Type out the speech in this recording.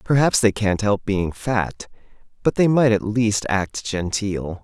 Perhaps they can't help being fat, but they might at least act genteel.